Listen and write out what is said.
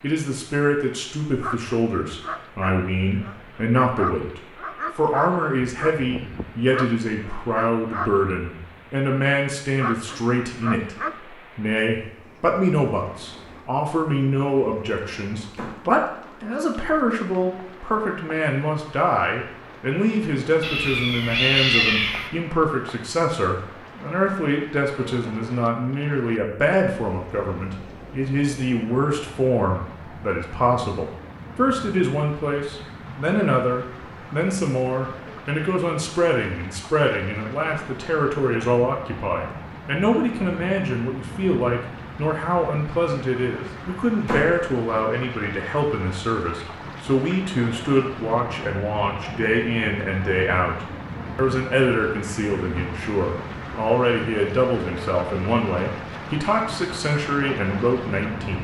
It is the spirit that stoopeth the shoulders, I ween, and not the weight. For armor is heavy, yet it is a proud burden, and a man standeth straight in it. Nay, but me no buts, offer me no objections, but as a perishable, perfect man must die, and leave his despotism in the hands of an imperfect successor, an earthly despotism is not merely a bad form of government, it is the worst form that is possible. First it is one place, then another, then some more, and it goes on spreading, and at last the territory is all occupied. And nobody can imagine what you feel like, nor how unpleasant it is. We couldn't bear to allow anybody to help in this service, so we too stood watch and watch, day in and day out. There was an editor concealed in him, sure. Already he had doubled himself in one way. He talked 6th century and wrote 19th.